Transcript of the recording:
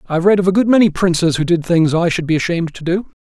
I've read of a good many princes who did things I should be ashamed to do.